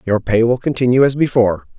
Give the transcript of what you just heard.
Your pay will continue as before.